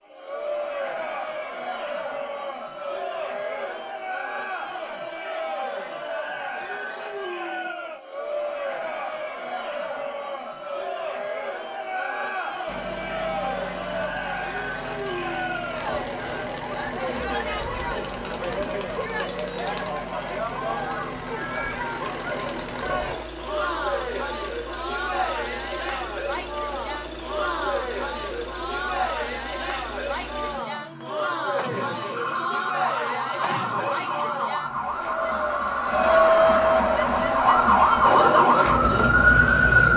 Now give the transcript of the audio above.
(no speech)